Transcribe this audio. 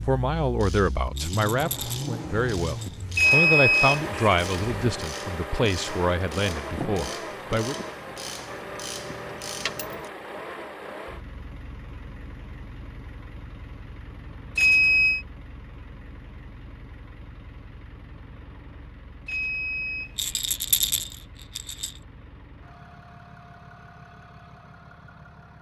For a mile or thereabouts, my raft went very well, only that I found it drive a little distant from the place where I had landed before, by which